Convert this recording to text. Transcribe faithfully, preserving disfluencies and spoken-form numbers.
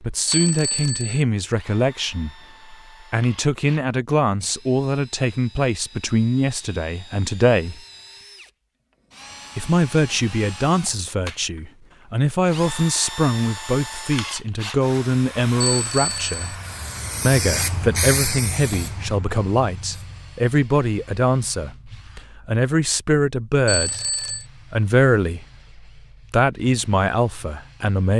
But soon there came to him his recollection, and he took in at a glance all that had taken place between yesterday and today. If my virtue be a dancer's virtue, and if I have often sprung with both feet into gold and emerald rapture, mega, that everything heavy shall become light, every body a dancer, and every spirit a bird, and verily, that is my Alpha and Omega.